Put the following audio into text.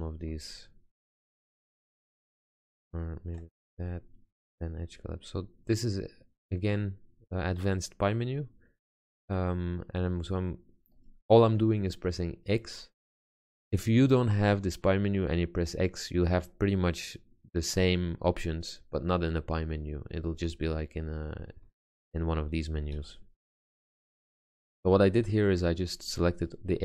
of these, or maybe that, then edge collapse. So this is again advanced pie menu, and all I'm doing is pressing X. If you don't have this pie menu and you press X, you'll have pretty much the same options, but not in the pie menu. It'll just be like in one of these menus. So what I did here is I just selected the